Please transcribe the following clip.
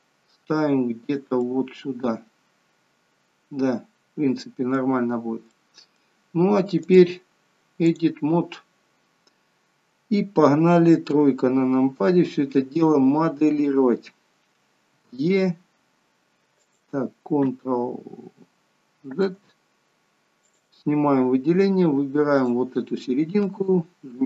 ставим где-то вот сюда. Да, в принципе нормально будет. Ну а теперь Edit Mode. И погнали, тройка на нампаде, все это дело моделировать. Так, Ctrl-Z. Снимаем выделение, выбираем вот эту серединку.